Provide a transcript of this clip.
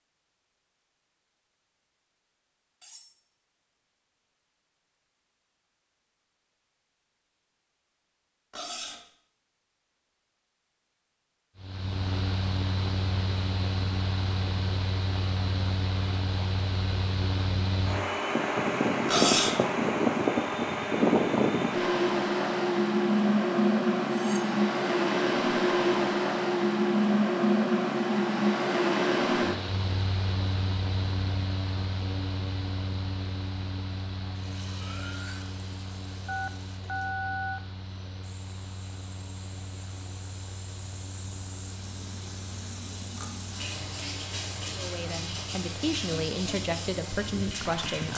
And occasionally interjected a pertinent question